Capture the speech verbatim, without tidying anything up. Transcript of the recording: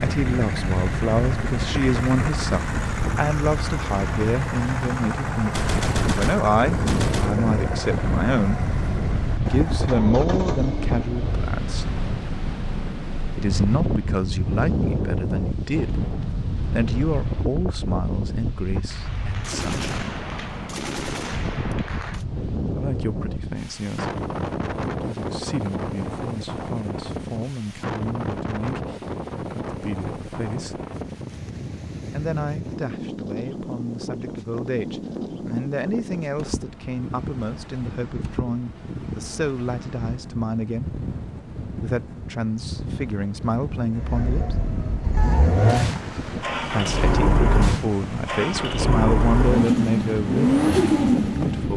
He loves wildflowers because she is one himself, and loves to hide here in her native country. But no, I, I might accept my own, gives her more than a casual glance. It is not because you like me better than you did, and you are all smiles and grace and sunshine. I like your pretty face, yes. It is exceedingly beautiful as far as form and coloring to make. The beauty of the face. And then I dashed away upon the subject of old age, and anything else that came uppermost in the hope of drawing the soul-lighted eyes to mine again, with that transfiguring smile playing upon the lips. As Hetty broke forward my face with a smile of wonder that made her really beautiful.